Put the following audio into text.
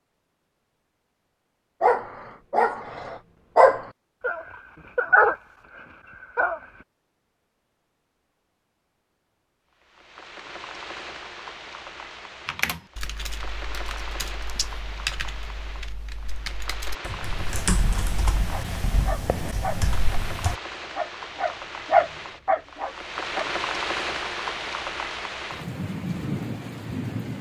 (no speech)